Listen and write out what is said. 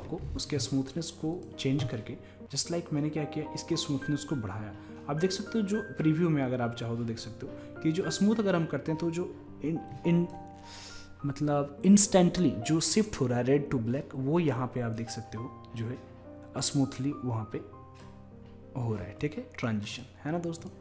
को उसके स्मूथनेस को चेंज करके जस्ट लाइक मैंने क्या किया, इसके स्मूथनेस को बढ़ाया। आप देख सकते हो जो प्रीव्यू में अगर आप चाहो तो देख सकते हो कि जो स्मूथ अगर हम करते हैं तो जो मतलब इंस्टेंटली जो शिफ्ट हो रहा है रेड टू ब्लैक, वो यहाँ पे आप देख सकते हो जो है स्मूथली वहाँ पे हो रहा है। ठीक है, ट्रांजिशन है ना दोस्तों।